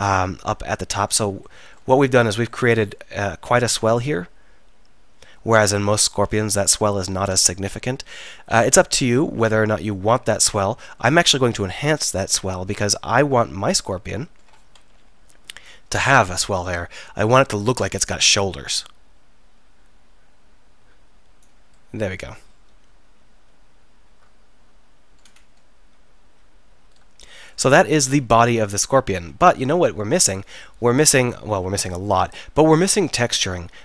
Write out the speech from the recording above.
up at the top. So what we've done is we've created quite a swell here, whereas in most scorpions that swell is not as significant. It's up to you whether or not you want that swell. I'm actually going to enhance that swell because I want my scorpion to have a swell there. I want it to look like it's got shoulders. There we go. So that is the body of the scorpion. But you know what we're missing? We're missing a lot, but we're missing texturing.